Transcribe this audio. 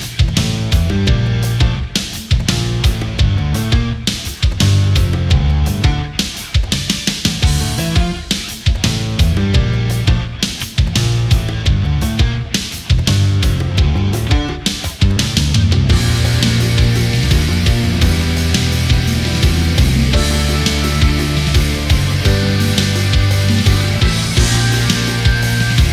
(no speech)